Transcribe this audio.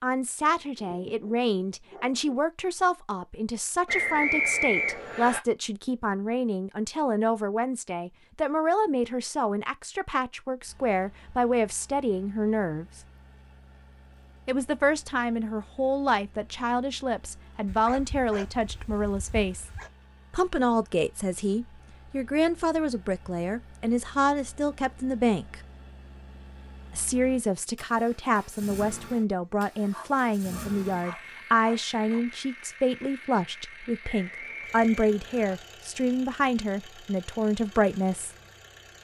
On Saturday, it rained, and she worked herself up into such a frantic state, lest it should keep on raining until and over Wednesday, that Marilla made her sew an extra patchwork square by way of steadying her nerves. It was the first time in her whole life that childish lips had voluntarily touched Marilla's face. "Pumpin' Aldgate," says he. "Your grandfather was a bricklayer, and his hod is still kept in the bank." A series of staccato taps on the west window brought Anne flying in from the yard, eyes shining, cheeks faintly flushed with pink, unbraided hair streaming behind her in a torrent of brightness.